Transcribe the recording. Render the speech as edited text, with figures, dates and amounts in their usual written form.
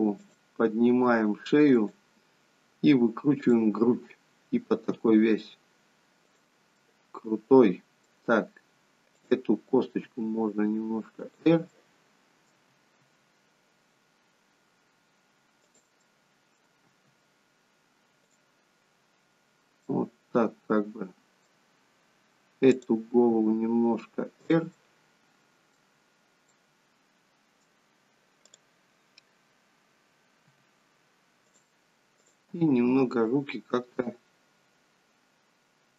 поднимаем шею и выкручиваем грудь. Типа такой весь крутой. Так, эту косточку можно немножко R. Вот так как бы. Эту голову немножко R. И немного руки как-то